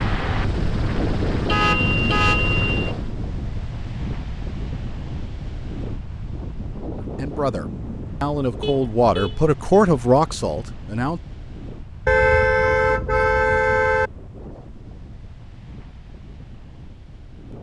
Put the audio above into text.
And brother, a gallon of cold water, put a quart of rock salt, an ounce.